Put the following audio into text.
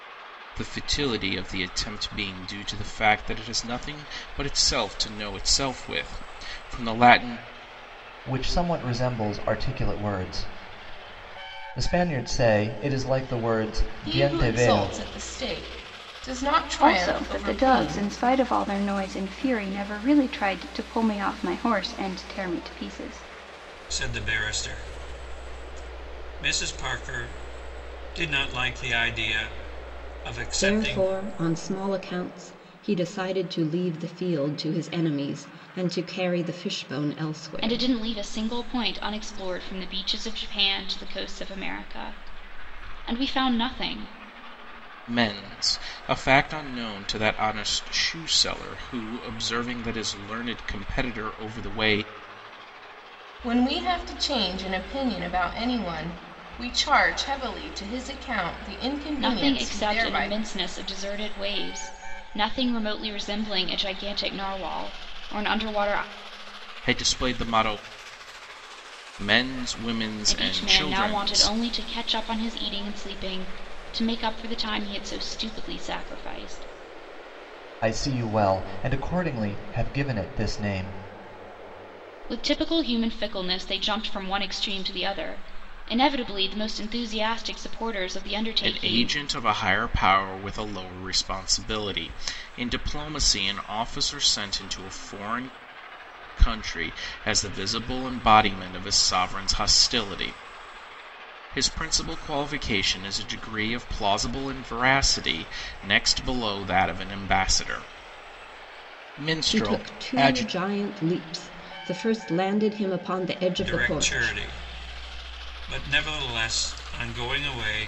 the futility of the attempt being due to the fact that it has nothing but itself to know itself with, from the Latin, which somewhat resembles articulate words. The Spaniards say it is like the words diente veo. At the state does not triumph also, but the dogs, in spite of all their noise and fury, never really tried to pull me off my horse and tear me to pieces, said the barrister. Mrs. Parker did not like the idea of accepting. Therefore, on small accounts, he decided to leave the field to his enemies and to carry the fishbone elsewhere. And it didn't leave a single point unexplored from the beaches of Japan to the coasts of America. And we found nothing. Mens, a fact unknown to that honest shoe seller who, observing that his learned competitor over the way, when we have to change an opinion about anyone, we charge heavily to his account the inconvenience. Nothing except an immenseness of deserted waves, nothing remotely resembling a gigantic narwhal or an underwater, had displayed the motto, men's, women's, and children's. Each man now wanted only to catch up on his eating and sleeping, to make up for the time he had so stupidly sacrificed. I see you well, and accordingly have given it this name. With typical human fickleness, they jumped from one extreme to the other. Inevitably, the most enthusiastic supporters of the undertaking, an agent of a higher power with a lower responsibility. In diplomacy, an officer sent into a foreign country as the visible embodiment of his sovereign's hostility. His principal qualification is a degree of plausible veracity next below that of an ambassador. Minstrel, he took two giant leaps. The first landed him upon the edge of the porch. Charity. But nevertheless, on going away,